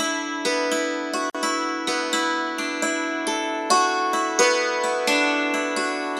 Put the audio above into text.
(no speech)